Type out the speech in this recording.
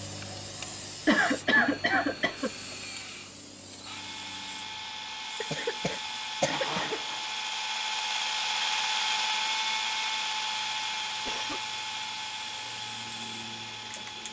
(no speech)